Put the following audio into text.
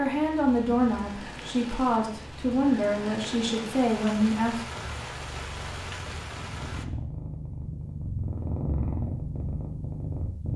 Her hand on the doorknob, she paused to wonder what she should say when he asked.